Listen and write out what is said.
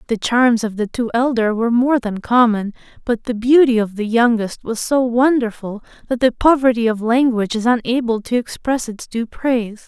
The charms of the two elder were more than common, but the beauty of the youngest was so wonderful that the poverty of language is unable to express its due praise.